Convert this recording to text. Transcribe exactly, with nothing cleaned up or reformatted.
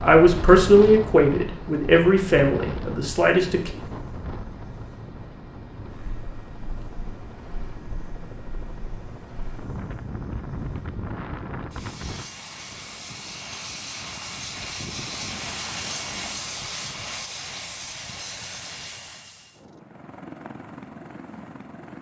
I was personally acquainted with every family of the slightest occasion.